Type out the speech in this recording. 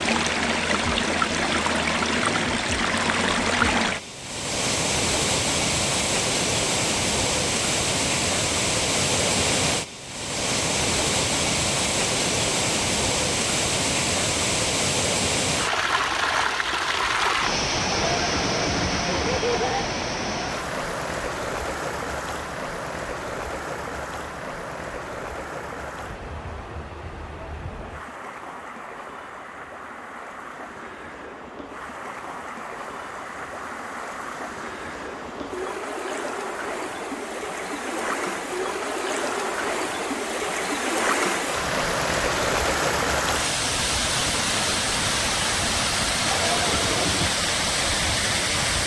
(no speech)